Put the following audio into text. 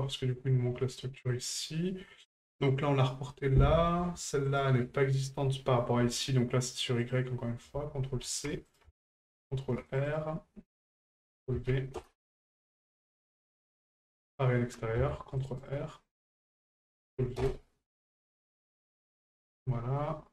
parce que du coup il nous manque la structure ici. Donc là on l'a reporté là, celle-là n'est pas existante par rapport à ici, donc là c'est sur Y encore une fois, CTRL-C, CTRL-R, CTRL-V, pareil à l'extérieur, CTRL-R, CTRL-V, voilà,